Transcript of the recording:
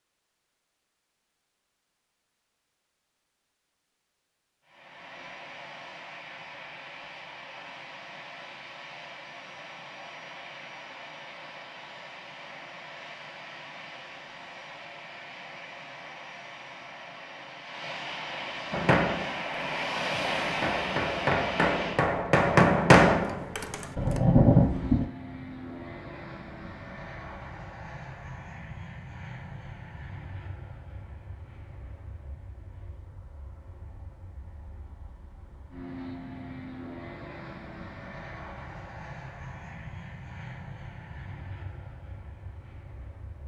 (no speech)